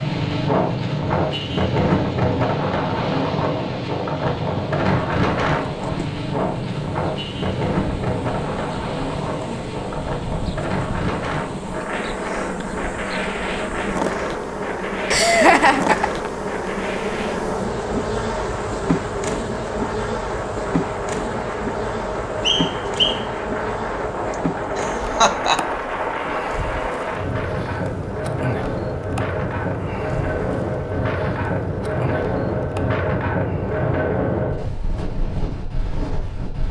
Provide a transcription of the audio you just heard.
(no speech)